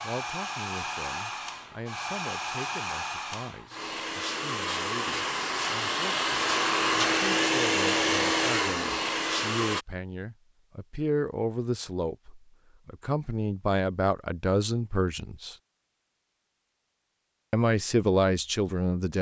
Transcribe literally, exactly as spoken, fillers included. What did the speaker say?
While talking with them, I am somewhat taken by surprise to see a lady on horseback with two children and a cousin, mule pannier, appear over the slope, accompanied by about a dozen Persians. Am I civilized children of the